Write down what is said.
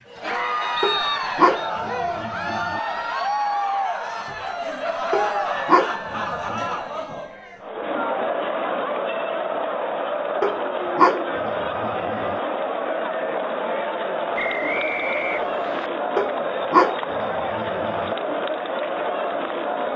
(no speech)